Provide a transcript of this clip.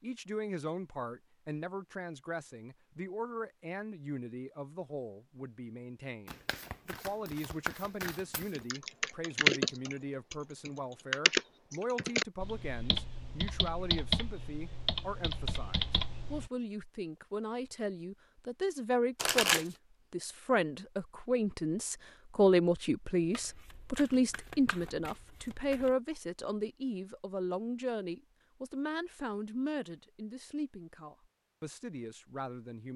each doing his own part and never transgressing, the order and unity of the whole would be maintained. The qualities which accompany this unity, praiseworthy community of purpose and welfare, loyalty to public ends, mutuality of sympathy, are emphasized. What will you think when I tell you that this very Quadling, this friend, acquaintance, call him what you please, but at least intimate enough to pay her a visit on the eve of a long journey, was the man found murdered in the sleeping car? Fastidious rather than human.